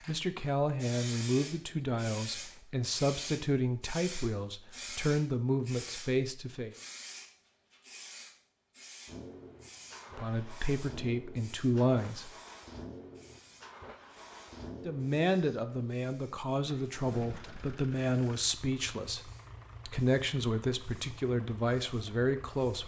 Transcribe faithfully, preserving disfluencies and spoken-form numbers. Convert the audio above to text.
Mister Callahan removed the two dials and substituting type wheels turned the movements face to face on a paper tape in two lines. Demanded of the man the cause of the trouble, but the man was speechless. Connections with this particular device was very close